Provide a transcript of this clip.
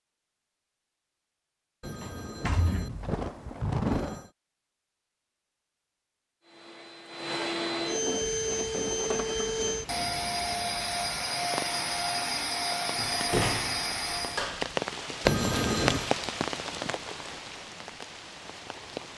(no speech)